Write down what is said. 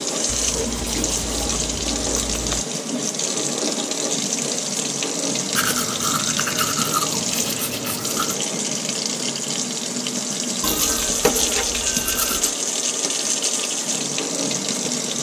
(no speech)